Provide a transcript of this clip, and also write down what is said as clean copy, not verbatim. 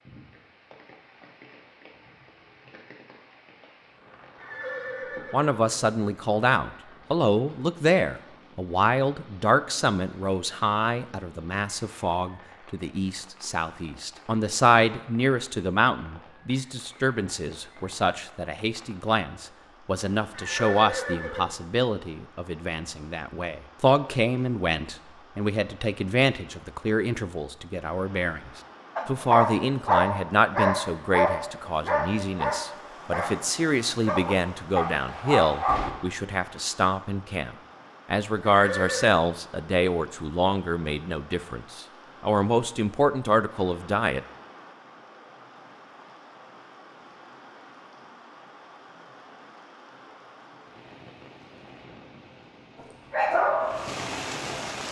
One of us suddenly called out, "Hello, look there!" A wild, dark summit rose high out of the massive fog to the east-southeast. On the side nearest to the mountain, these disturbances were such that a hasty glance was enough to show us the impossibility of advancing that way. Fog came and went, and we had to take advantage of the clear intervals to get our bearings. So far the incline had not been so great as to cause uneasiness, but if it seriously began to go downhill, we should have to stop and camp. As regards ourselves, a day or two longer made no difference. Our most important article of diet